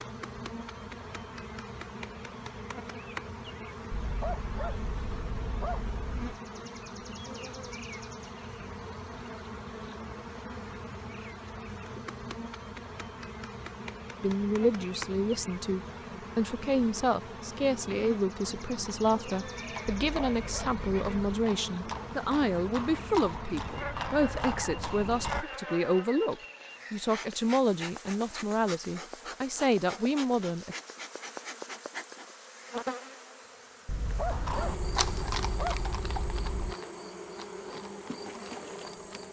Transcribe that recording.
Been religiously listened to, and Fouquet himself, scarcely able to suppress his laughter, had given an example of moderation. The aisle would be full of people. Both exits were thus practically overlooked. You talk etymology and not morality. I say that we modern...